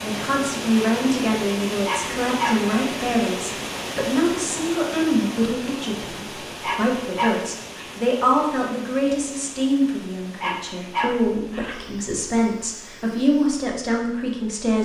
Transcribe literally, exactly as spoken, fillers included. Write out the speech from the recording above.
They constantly ran together in the woods, collecting ripe berries, but not a single animal would have pictured them. Quite the reverse. They all felt the greatest esteem for the young creature. Oh, racking suspense. A few more steps down the creaking stairs